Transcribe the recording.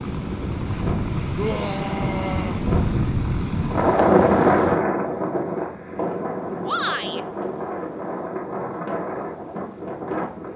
Why?